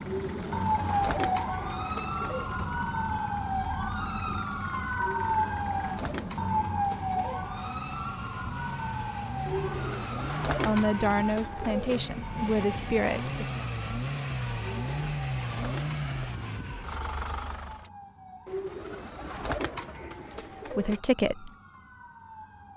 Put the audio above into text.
On the d'Arnaud plantation, where the spirit with her ticket